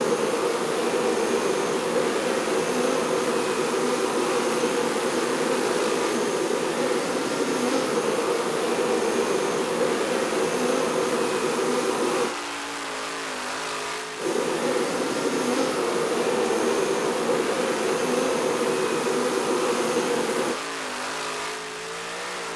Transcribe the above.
(no speech)